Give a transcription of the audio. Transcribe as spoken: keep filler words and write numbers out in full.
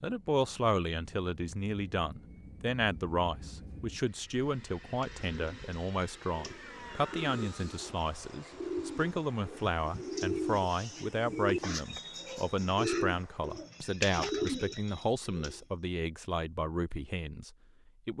Let it boil slowly until it is nearly done. Then add the rice, which should stew until quite tender and almost dry. Cut the onions into slices, sprinkle them with flour and fry without breaking them of a nice brown colour. It's a doubt respecting the wholesomeness of the eggs laid by Rupi hens. It